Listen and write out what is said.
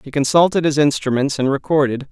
He consulted his instruments and recorded,